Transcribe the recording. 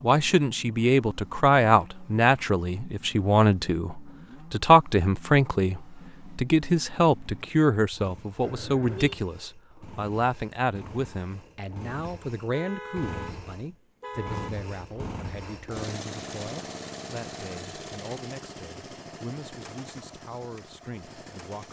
Why shouldn't she be able to cry out naturally if she wanted to talk to him frankly, to get his help to cure herself of what was so ridiculous by laughing at it with him? And now for the grand coup, Bunny, said Mrs. Van Raffles when I had returned to the spoil. That day, and all the next day, Wemyss was Lucy's tower of strength and rock